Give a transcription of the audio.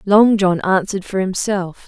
Long John answered for himself,